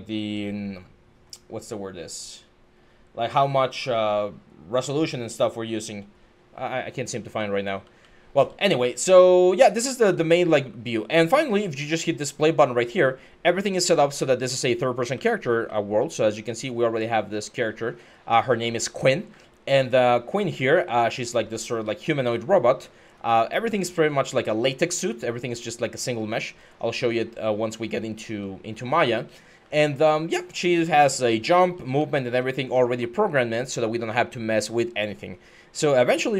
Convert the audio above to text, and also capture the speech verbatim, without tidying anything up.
the, what's the word is, like how much uh, resolution and stuff we're using. I, I can't seem to find it right now. Well, anyway, so yeah, this is the, the main like view. And finally, if you just hit this play button right here, everything is set up so that this is a third-person character uh, world. So as you can see, we already have this character. Uh, her name is Quinn. And uh, Quinn here, uh, she's like this sort of like humanoid robot. Uh, everything is pretty much like a latex suit. Everything is just like a single mesh. I'll show you it uh, once we get into, into Maya. And, um, yep, she has a jump, movement, and everything already programmed in so that we don't have to mess with anything. So eventually,